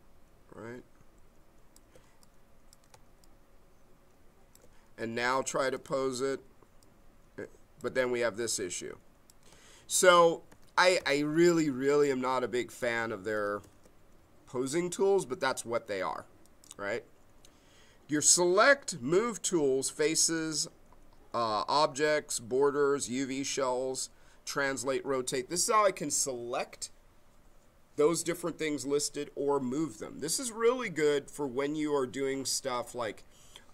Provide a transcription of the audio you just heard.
right? And now try to pose it, but then we have this issue. So I really am not a big fan of their posing tools, but that's what they are, right? Your select move tools faces, objects, borders, UV shells, translate, rotate. This is how I can select those different things listed or move them. This is really good for when you are doing stuff like